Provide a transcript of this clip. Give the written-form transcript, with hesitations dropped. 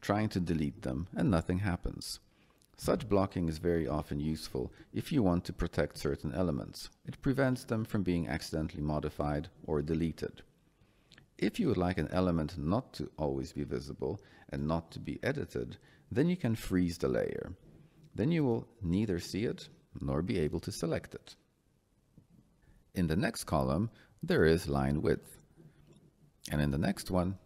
trying to delete them, and nothing happens. Such blocking is very often useful if you want to protect certain elements. It prevents them from being accidentally modified or deleted. If you would like an element not to always be visible and not to be edited, then you can freeze the layer. Then you will neither see it nor be able to select it. In the next column, there is line width, and in the next one,